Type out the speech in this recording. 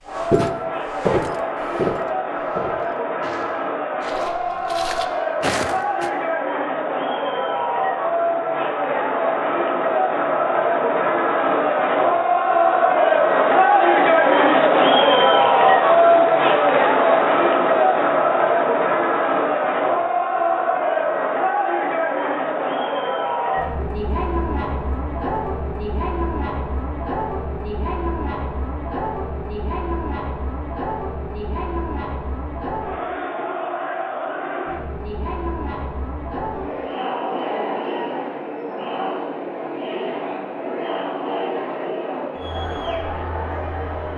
(no speech)